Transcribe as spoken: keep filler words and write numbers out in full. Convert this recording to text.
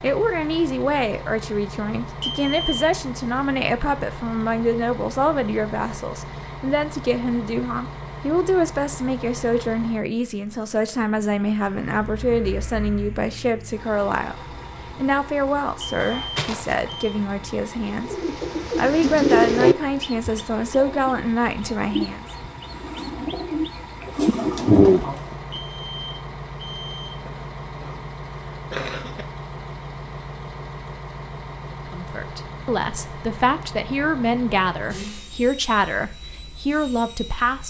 It were an easy way, Archie rejoined, to get in possession to nominate a puppet from among the nobles already your vassals, and then to get him to do harm. He will do his best to make your sojourn here easy until such time as I may have an opportunity of sending you by ship to Carlisle. And now farewell, sir," he said, giving Archie his hand. "I regret that an unkind chance has thrown so gallant a knight into my hands." Alas, the fact that here men gather, here chatter, here love to pass